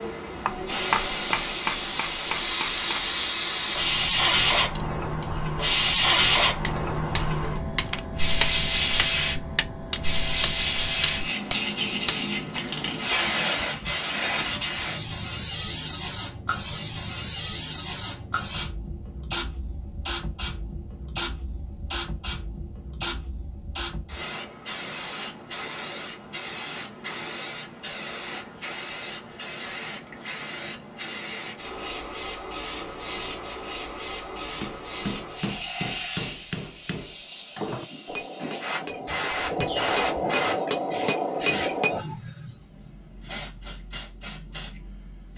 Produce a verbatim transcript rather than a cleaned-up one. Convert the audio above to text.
(no speech)